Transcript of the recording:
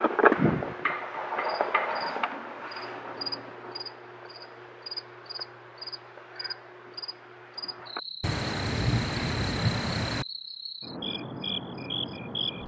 (no speech)